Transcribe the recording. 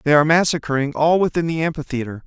They are massacring all within the amphitheater.